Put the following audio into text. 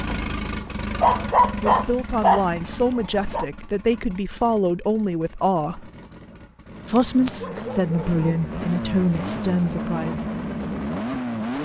was built on lines so majestic that they could be followed only with awe. "Reinforcements," said Napoleon in a tone of stern surprise.